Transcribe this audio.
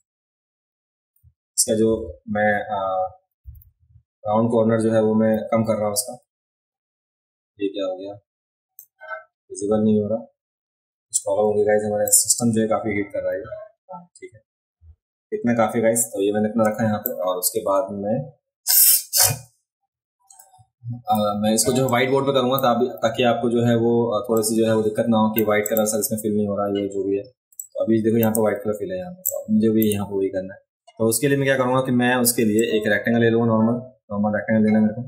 इसका जो मैं राउंड कॉर्नर जो है वो मैं कम कर रहा हूँ उसका। ये क्या हो गया, विजिबल नहीं हो रहा, कुछ प्रॉब्लम होगी गाइस, हमारा सिस्टम जो है काफ़ी हीट कर रहा है। हाँ ठीक है, इतना काफ़ी गाइस। तो ये मैंने इतना रखा है यहाँ पे, और उसके बाद मैं इसको जो व्हाइट बोर्ड पे करूँगा ताकि आपको जो है वो थोड़ी सी जो है वो दिक्कत ना हो कि व्हाइट कलर सर इसमें फिल नहीं हो रहा, ये जो भी है। तो अभी देखो यहाँ पे व्हाइट कलर फिल है यहाँ पे, तो मुझे भी यहाँ पे वही करना है। तो उसके लिए मैं क्या करूँगा कि मैं उसके लिए एक रेक्टेंगल ले लूँगा, नॉर्मल रेक्टेंगल लेना है मेरे को।